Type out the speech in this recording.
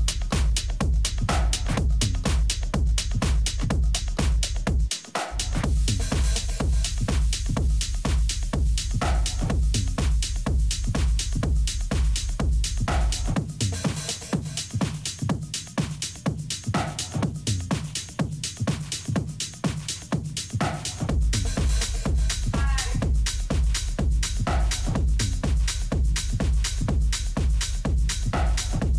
(no speech)